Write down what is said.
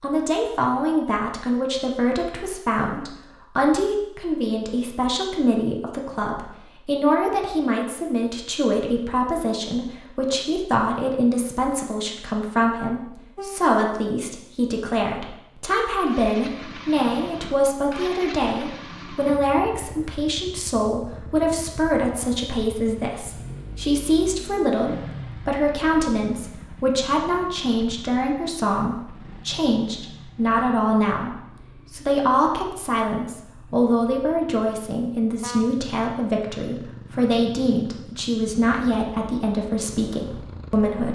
On the day following that on which the verdict was found, Undy convened a special committee of the club in order that he might submit to it a proposition which he thought it indispensable should come from him. So, at least, he declared. Time had been, nay, it was but the other day, when Alaric's impatient soul would have spurred at such a pace as this. She ceased for a little, but her countenance, which had not changed during her song, changed not at all now. So they all kept silence, although they were rejoicing in this new tale of victory, for they deemed that she was not yet at the end of her speaking. Womanhood.